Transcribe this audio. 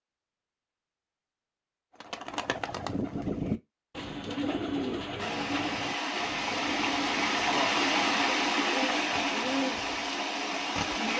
(no speech)